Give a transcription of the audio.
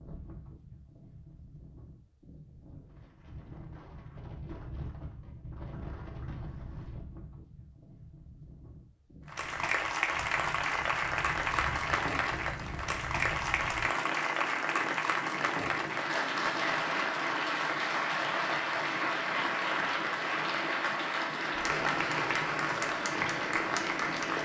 (no speech)